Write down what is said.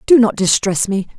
Do not distress me.